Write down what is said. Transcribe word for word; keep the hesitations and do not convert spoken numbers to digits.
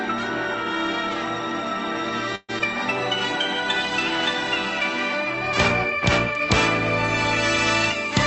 (no speech)